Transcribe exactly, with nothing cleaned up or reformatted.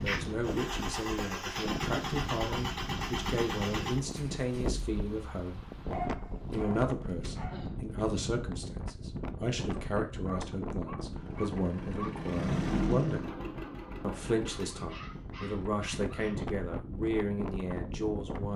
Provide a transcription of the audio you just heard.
There was no richness in the air before the crackling harmony which gave one an instantaneous feeling of home. In another person, in other circumstances, I should have characterized her glance as one of inquiry and wonder. Not flinch this time. With a rush they came together, rearing in the air, jaws wide.